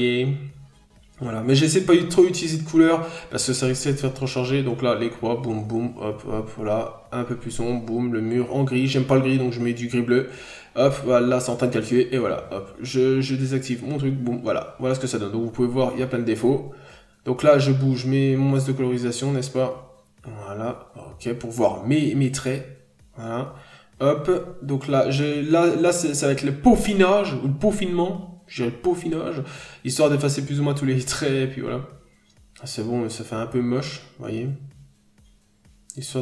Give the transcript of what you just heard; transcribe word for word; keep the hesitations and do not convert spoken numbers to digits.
Voilà, mais j'essaie de pas trop utiliser de couleurs parce que ça risquait de faire trop charger. Donc là, les croix, boum, boum, hop, hop, voilà, un peu plus sombre, boum, le mur en gris. J'aime pas le gris, donc je mets du gris bleu. Hop, voilà, là, c'est en train de calculer et voilà, hop, je, je désactive mon truc, boum, voilà, voilà ce que ça donne. Donc vous pouvez voir, il y a plein de défauts. Donc là, je bouge mes mon masque de colorisation, n'est-ce pas? Voilà, ok, pour voir mes mes traits. Voilà, hop, donc là, je, là, là, ça va être le peaufinage ou le peaufinement. Je dirais le peaufinage, histoire d'effacer plus ou moins tous les traits, et puis voilà. C'est bon, ça fait un peu moche, vous voyez. Histoire